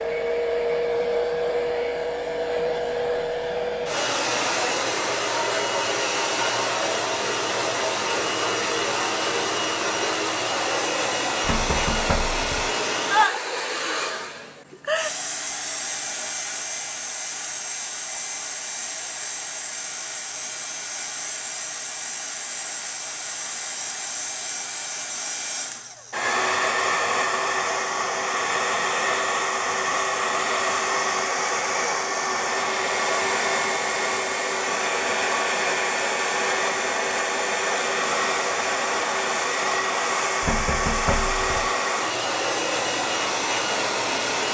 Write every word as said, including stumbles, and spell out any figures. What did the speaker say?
(no speech)